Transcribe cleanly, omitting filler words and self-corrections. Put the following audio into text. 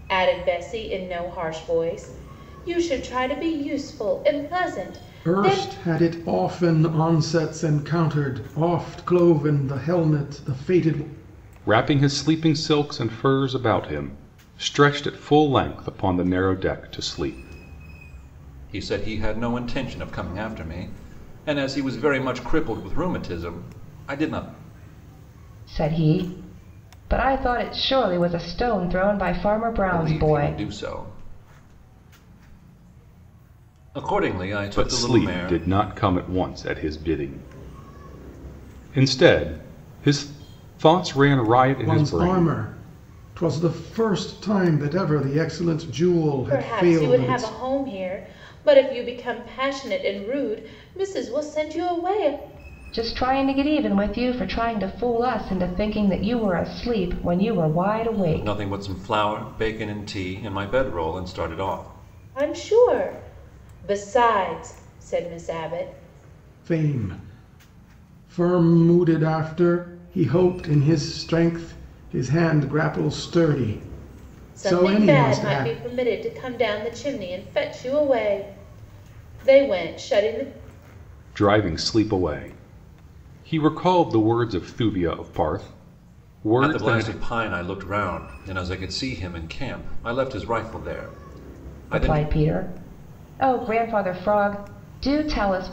added Bessie in no harsh voice. "You should try to be useful and pleasant. Erst had it often onsets encountered, oft cloven the helmet, the fated..." Wrapping his sleeping silks and furs about him, stretched at full length upon the narrow deck to sleep. He said he had no intention of coming after me, and as he was very much crippled with rheumatism, I did nothing. Said he, "But I thought it surely was a stone thrown by Farmer Brown's boy." He would do so. Accordingly, I took the little mare. But sleep did not come at once at his bidding. Instead, his thoughts ran riot in his brain. Armor. 'Twas the first time that ever the excellent jewel had failed. Perhaps you would have a home here, but if you become passionate and rude, Mrs. will send you away. Just trying to get even with you for trying to fool us into thinking that you were asleep when you were wide awake. Nothing but some flour, bacon, and tea in my bedroll, and started off. I'm sure. Besides, said Miss Abbott, fame. Firm-mooded after, he hoped in his strength, his hand grapple sturdy. Something bad might be permitted to come down the chimney and fetch you away. They went, driving sleep away. He recalled the words of Thuvia of Parth. At the blasted pine I looked round, and as I could see him in camp, I left his rifle there. Replied Peter. Oh, Grandfather Frog, do tell us